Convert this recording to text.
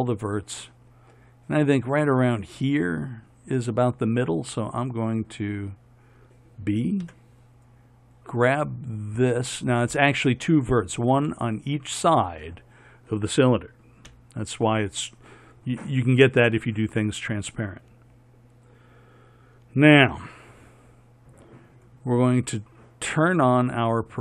the verts. And I think right around here is about the middle, so I'm going to B. Grab this. Now it's actually 2 verts, one on each side of the cylinder. That's why it's you can get that if you do things transparent. Now we're going to turn on our